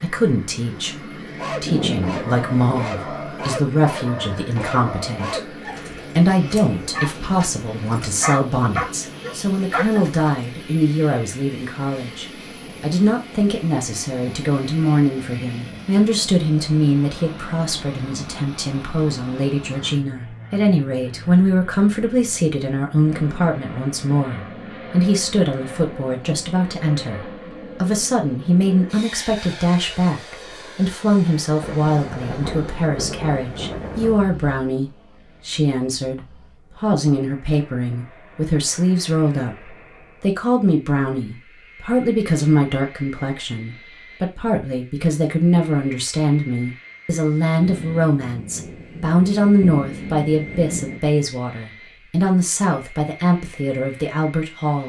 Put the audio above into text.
I couldn't teach. Teaching, like Maul, is the refuge of the incompetent. And I don't, if possible, want to sell bonnets. So when the Colonel died, in the year I was leaving college, I did not think it necessary to go into mourning for him. I understood him to mean that he had prospered in his attempt to impose on Lady Georgina. At any rate, when we were comfortably seated in our own compartment once more, and he stood on the footboard just about to enter, of a sudden he made an unexpected dash back, and flung himself wildly into a Paris carriage. "You are Brownie," she answered, pausing in her papering, with her sleeves rolled up. They called me Brownie, partly because of my dark complexion, but partly because they could never understand me. It is a land of romance, bounded on the north by the abyss of Bayswater, and on the south by the amphitheatre of the Albert Hall.